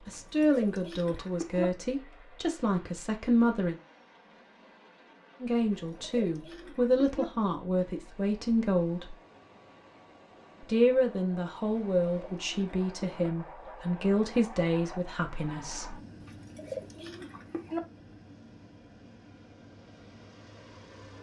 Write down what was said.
A sterling good daughter was Gertie, just like her second mother. An angel too, with a little heart worth its weight in gold. Dearer than the whole world would she be to him, and gild his days with happiness.